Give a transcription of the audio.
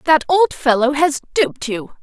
That old fellow has duped you.